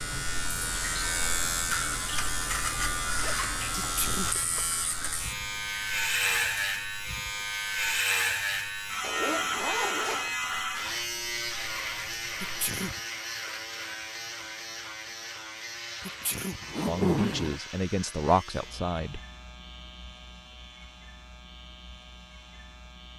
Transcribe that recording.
Along the beaches and against the rocks outside.